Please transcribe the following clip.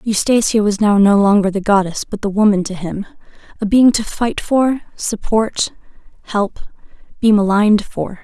Eustacia was now no longer the goddess, but the woman to him, a being to fight for, support, help, be maligned for.